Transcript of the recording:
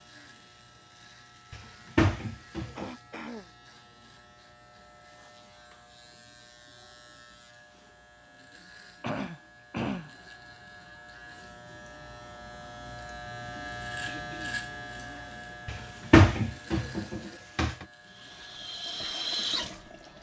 (no speech)